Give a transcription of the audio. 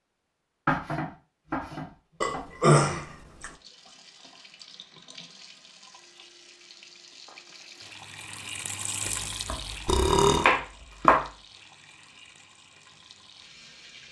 (no speech)